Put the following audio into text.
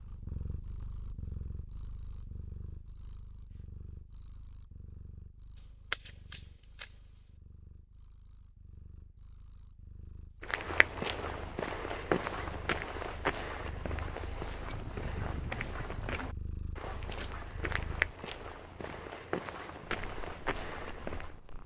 (no speech)